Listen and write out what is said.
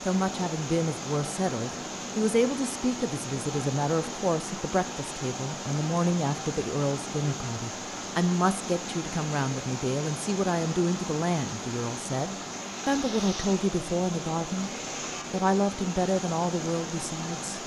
Though much having been as war settled, he was able to speak of his visit as a matter of course at the breakfast table on the morning after the Earl's dinner party. "I must get you to come round with me, Dale, and see what I am doing to the land," the Earl said. "Remember what I told you before in the garden? That I loved him better than all the world besides?